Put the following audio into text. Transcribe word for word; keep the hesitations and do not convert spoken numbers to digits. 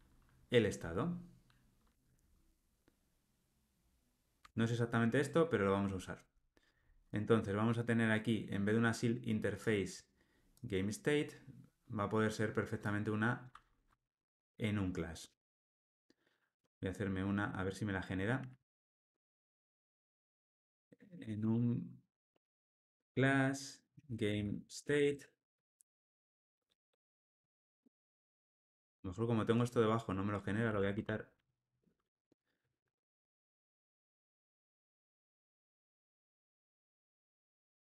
el estado. No es exactamente esto, pero lo vamos a usar. Entonces vamos a tener aquí, en vez de una S I L interface GameState, va a poder ser perfectamente una en un class. Voy a hacerme una, a ver si me la genera. En un class GameState. A lo mejor como tengo esto debajo no me lo genera, lo voy a quitar.